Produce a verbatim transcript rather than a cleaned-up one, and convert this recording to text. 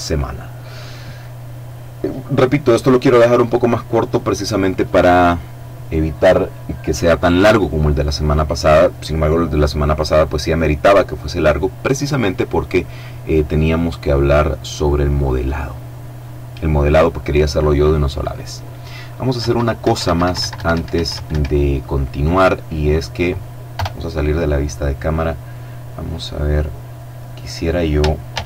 semana. Repito, esto lo quiero dejar un poco más corto precisamente para evitar que sea tan largo como el de la semana pasada. Sin embargo, el de la semana pasada pues sí ameritaba que fuese largo, precisamente porque eh, teníamos que hablar sobre el modelado. El modelado pues quería hacerlo yo de una sola vez. Vamos a hacer una cosa más antes de continuar, y es que vamos a salir de la vista de cámara. Vamos a ver, quisiera yo